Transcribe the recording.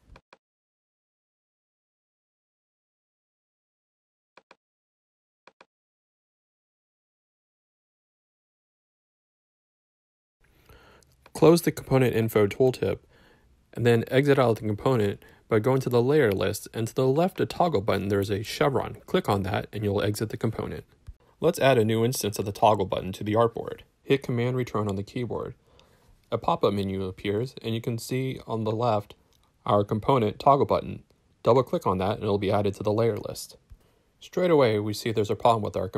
Close the Component Info tooltip, and then exit out of the component by going to the layer list, and to the left of toggle button there is a chevron. Click on that and you'll exit the component. Let's add a new instance of the toggle button to the artboard. Hit Command Return on the keyboard. A pop-up menu appears and you can see on the left our component toggle button. Double click on that and it will be added to the layer list. Straight away we see there's a problem with our